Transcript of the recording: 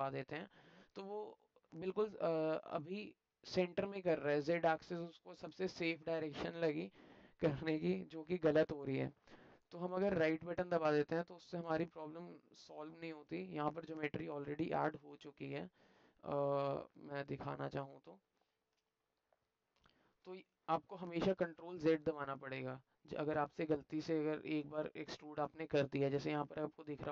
देते हैं। तो वो बिल्कुल अभी सेंटर में कर रहा है, जेड एक्सिस उसको सबसे सेफ डायरेक्शन लगी करने की, जो कि गलत हो रही है। तो हम अगर राइट बटन दबा देते हैं तो उससे हमारी प्रॉब्लम सॉल्व नहीं होती। यहाँ पर ज्योमेट्री ऑलरेडी ऐड हो चुकी है, मैं दिखाना चाहूँ तो आपको हमेशा कंट्रोल जेड दबाना पड़ेगा। अगर आपसे गलती से अगर एक बार एक्सट्रूड आपने कर दिया, जैसे यहाँ पर आपको दिख रहा